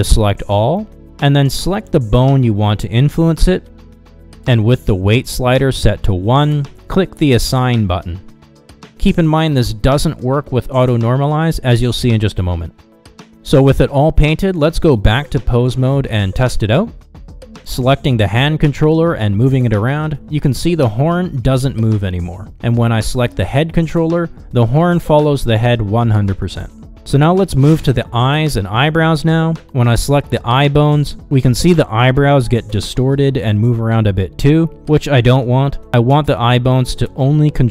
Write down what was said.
Select all, and then select the bone you want to influence it, and with the weight slider set to 1, click the Assign button. Keep in mind this doesn't work with Auto Normalize, as you'll see in just a moment. So with it all painted, let's go back to pose mode and test it out. Selecting the hand controller and moving it around, you can see the horn doesn't move anymore. And when I select the head controller, the horn follows the head 100%. So now let's move to the eyes and eyebrows now. When I select the eye bones, we can see the eyebrows get distorted and move around a bit too, which I don't want. I want the eye bones to only control